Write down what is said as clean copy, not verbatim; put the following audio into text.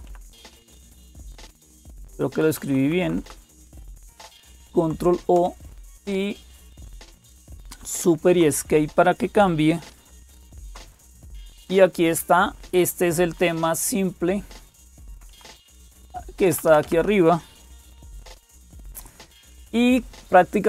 Creo que lo escribí bien. Control O y Super y Escape para que cambie. Y aquí está. Este es el tema simple que está aquí arriba. Y prácticamente